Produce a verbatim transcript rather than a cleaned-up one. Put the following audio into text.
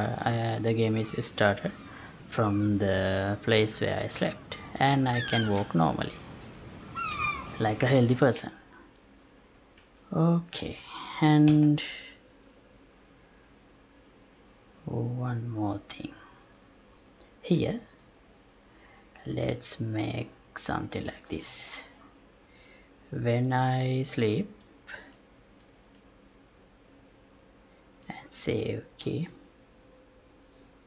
uh, the game is started from the place where I slept, and I can walk normally like a healthy person. Okay, and one more thing here, let's make something like this. When I sleep and save key,